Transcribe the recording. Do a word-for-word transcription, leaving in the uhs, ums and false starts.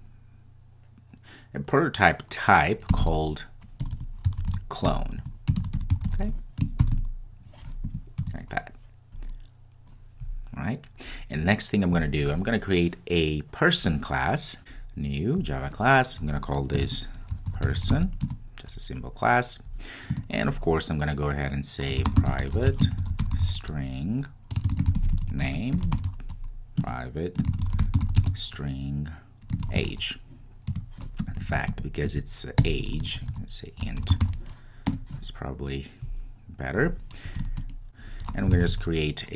a prototype type called clone. Okay, like that. All right. And the next thing I'm going to do, I'm going to create a person class, new Java class. I'm going to call this person, just a simple class. And of course, I'm going to go ahead and say private string name, private string age. In fact, because it's age, let's say int. It's probably better. And we're going to just create